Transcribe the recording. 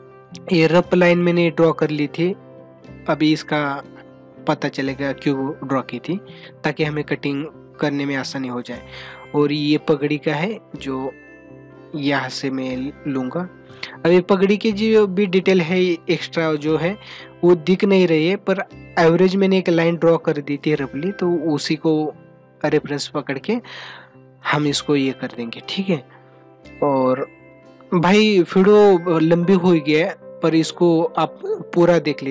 ये rough line मैंने draw कर ली थी, अभी इसका पता चलेगा क्यों ड्रॉ की थी, ताकि हमें कटिंग करने में आसानी हो जाए। और ये पगड़ी का है जो यहाँ से मैं लूँगा। अब ये पगड़ी की जो भी डिटेल है एक्स्ट्रा जो है वो दिख नहीं रही है, पर एवरेज मैंने एक लाइन ड्रॉ कर दी थी रफली, तो उसी को रेफरेंस पकड़ के हम इसको ये कर देंगे, ठीक है। और भाई वीडियो लंबी हो गया है, पर इसको आप पूरा देख लीजिए।